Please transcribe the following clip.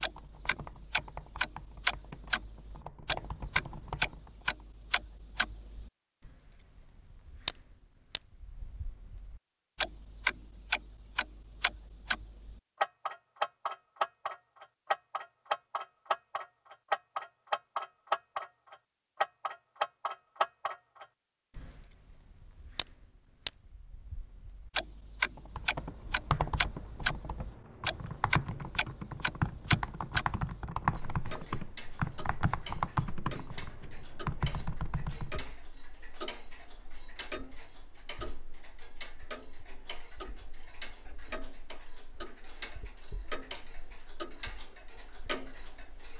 (no speech)